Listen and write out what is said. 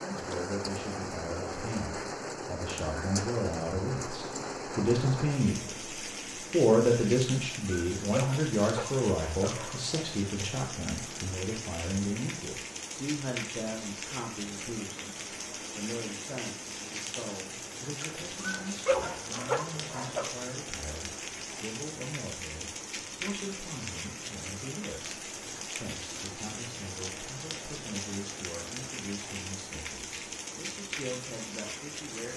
Have a shotgun or louder widths. The distance being used. Or that the distance should be 100 yards for a rifle, 60 for the shotgun, the rate of firing being equal. 300,000 comprehension. The million science is sold. Which are civil or military, what you're finding is this. Thanks to countless number of complex technologies who are introduced in these centuries. This field has about 50 rare